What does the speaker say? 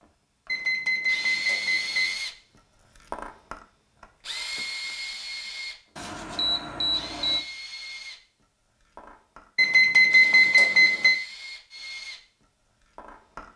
(no speech)